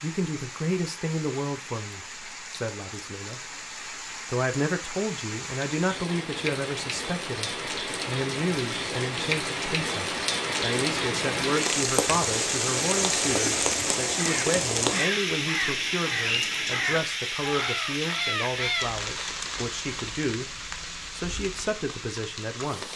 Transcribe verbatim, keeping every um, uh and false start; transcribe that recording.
You can do the greatest thing in the world for me, said Labismena. Though I have never told you, and I do not believe that you have ever suspected it, I am really an enchanted princess. Dionysia sent word to her father, to her royal suitor, that she would wed him only when he procured her a dress the color of the fields and all their flowers, which she could do, so she accepted the position at once.